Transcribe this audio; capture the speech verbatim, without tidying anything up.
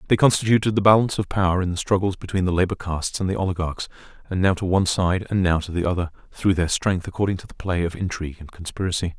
They constituted the balance of power in the struggles between the labour castes and the oligarchs, and now to one side and now to the other, through their strength according to the play of intrigue and conspiracy.